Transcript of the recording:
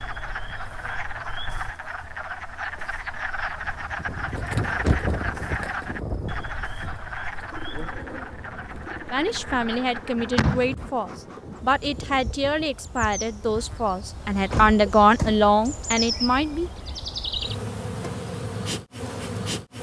Spanish family had committed great faults, but it had dearly expiated those faults and had undergone a long and it might be